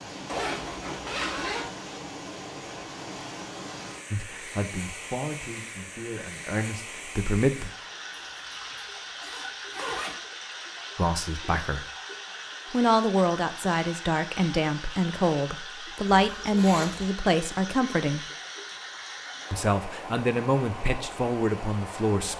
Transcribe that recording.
It had been far too sincere and earnest to permit them. Ross's backer. When all the world outside is dark and damp and cold, the light and warmth of the place are comforting. Himself, and in a moment pitched forward upon the floor,